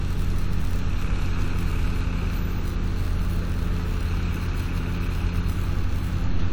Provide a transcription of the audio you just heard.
(no speech)